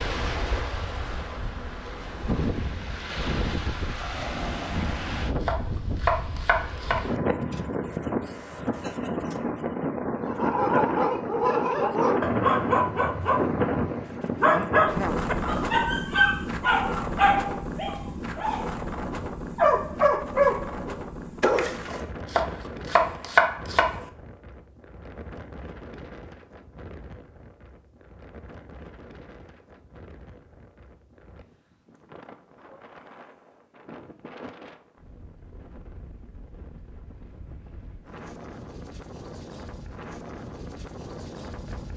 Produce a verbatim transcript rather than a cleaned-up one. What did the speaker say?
(no speech)